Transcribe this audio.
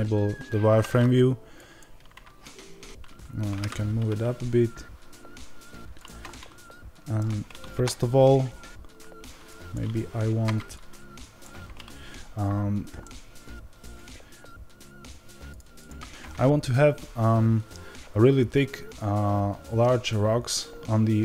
enable the wireframe view. I can move it up a bit. And first of all, maybe I want to have a really thick large rocks on the